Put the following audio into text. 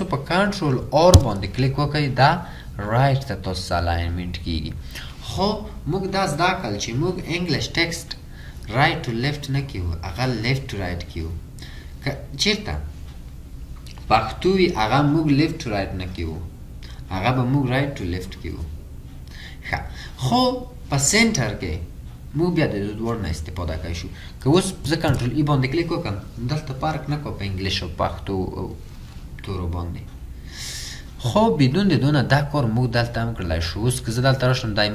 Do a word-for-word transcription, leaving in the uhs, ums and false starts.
په کنټرول اور باندې کلیک وکړئ دا رایټ ته تاسو الاینمنټ کیږي. خو موږ دا زده کړل چې موږ انګلیش ټیکسټ رایټ ټو لیفټ نه کیو، هغه لیفټ ټو رایټ کیو. که چیرته پښتو وي هغه موږ لیفټ ټو رایټ نه کیو، هغه به موږ رایټ ټو لیفټ کیو. ښه خو په سنټر کې موږ بیا د دواړو نه استفاده کولی شو. که اوس زه کنټرول ای باندې کلیک وکړم دلته فرق نه کوم په انګلیش او پښتو تورو باندې. خو بدون د دونه دا کار موږ دلته هم کړلی شو. اوس که زه دلته راشم